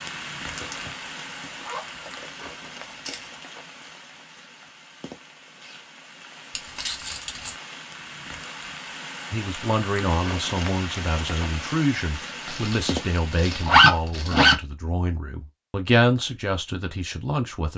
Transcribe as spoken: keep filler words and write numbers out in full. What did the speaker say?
He was blundering on with some words about his own intrusion when Missus Dale begged him to follow her into the drawing-room. Again suggested that he should lunch with